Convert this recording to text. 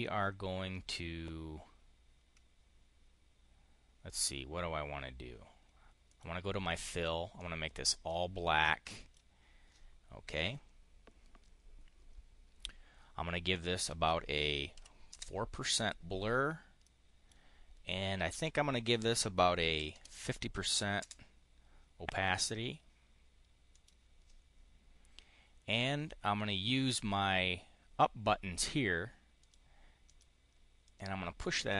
We are going to, let's see, what do I want to do? I want to go to my fill. I want to make this all black. Okay. I'm going to give this about a 4% blur. And I think I'm going to give this about a 50% opacity. And I'm going to use my up buttons here. And I'm going to push that